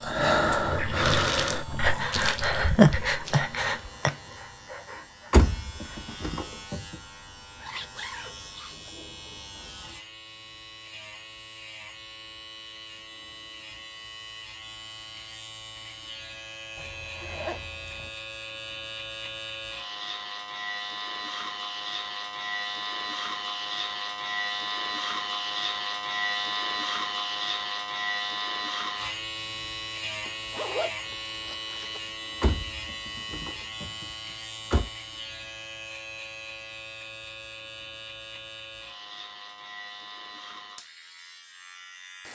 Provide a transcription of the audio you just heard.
(no speech)